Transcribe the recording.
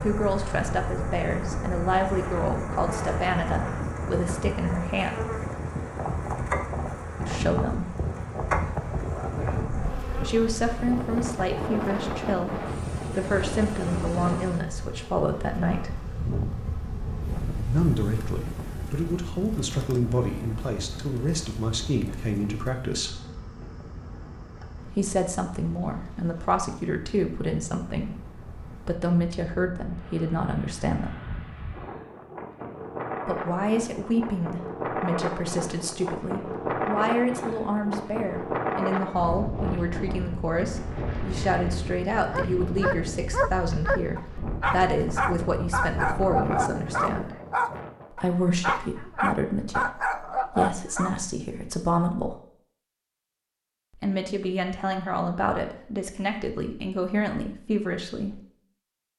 Two girls dressed up as bears, and a lively girl called Stepanida, with a stick in her hand. Show them. She was suffering from a slight feverish chill, the first symptom of the long illness which followed that night. None directly, but it would hold the struggling body in place until the rest of my scheme came into practice. He said something more, and the prosecutor too put in something. But though Mitya heard them, he did not understand them. But why is it weeping? Mitya persisted stupidly. Why are its little arms bare? And in the hall, when you were treating the chorus, you shouted straight out that you would leave your 6,000 here. That is, with what you spent before, we must understand. I worship you, muttered Mitya. Yes, it's nasty here. It's abominable. And Mitya began telling her all about it, disconnectedly, incoherently, feverishly.